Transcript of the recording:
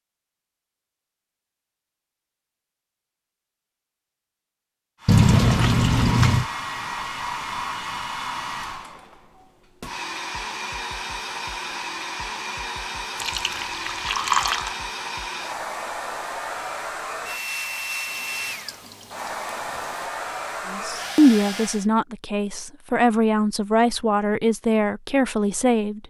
In India, this is not the case, for every ounce of rice water is there carefully saved.